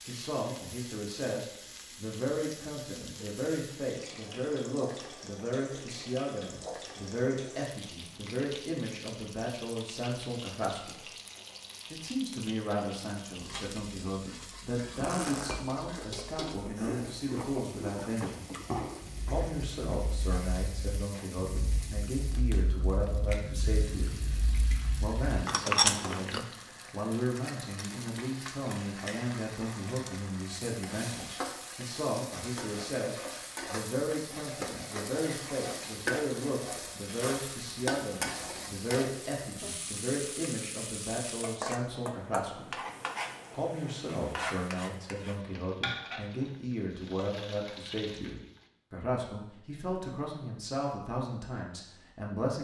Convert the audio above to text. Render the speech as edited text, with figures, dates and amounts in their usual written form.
He saw, Peter says, the very countenance, the very face, the very look, the very physiognomy, the very effigy, the very image of the bachelor Samson Carrasco. It seems to me rather, Sancho, said Don Quixote, that thou didst mount a scalpel in order to see the fools without danger. Calm yourself, Sir Knight, said Don Quixote, and give ear to what I am about to say to you. Well then, said Don Quixote, while we were mounting, you can at least tell me if I am that Don Quixote whom you said you vanquished. He saw, as Peter says, the very countenance, the very face, the very look, the very physiognomy, the very effigy, the very image of the bachelor Samson Carrasco. Calm yourself, Sir Knight, said Don Quixote, and give ear to what I am about to say to you. Carrasco, he fell to crossing himself 1,000 times, and blessing